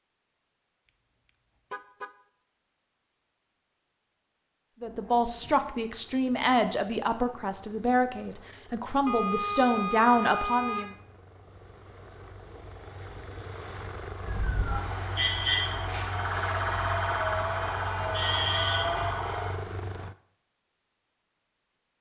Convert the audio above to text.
That the ball struck the extreme edge of the upper crest of the barricade and crumbled the stone down upon the inside.